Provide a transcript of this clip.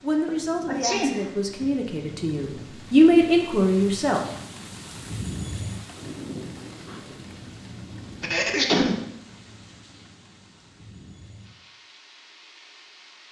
When the result of the accident was communicated to you, you made inquiry yourself.